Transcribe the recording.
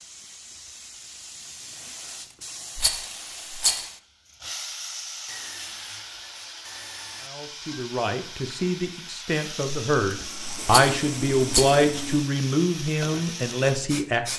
To the right to see the extent of the herd. I should be obliged to remove him unless he acts